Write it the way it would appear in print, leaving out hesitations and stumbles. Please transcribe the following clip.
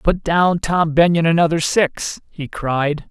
"Put down Tom Benyon another 6, he cried.